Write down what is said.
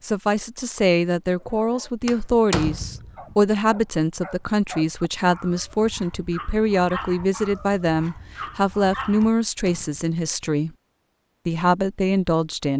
Suffice it to say that their quarrels with the authorities, or the habitants of the countries which had the misfortune to be periodically visited by them, have left numerous traces in history. The habit they indulged in